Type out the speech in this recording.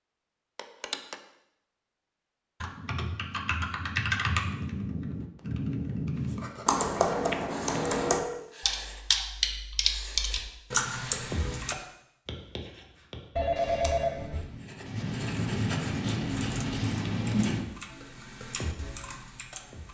(no speech)